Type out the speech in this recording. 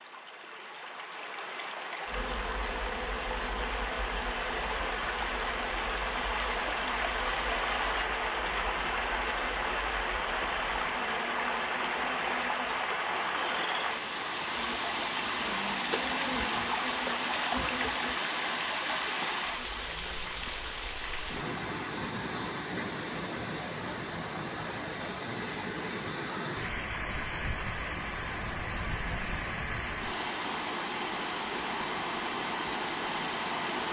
(no speech)